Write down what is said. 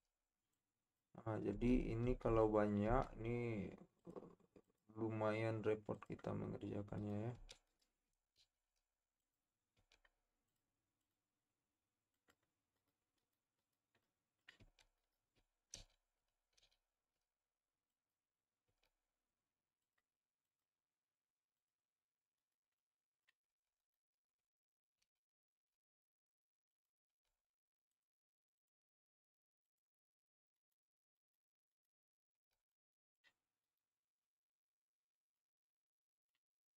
Nah, jadi ini kalau banyak nih lumayan repot kita mengerjakannya ya.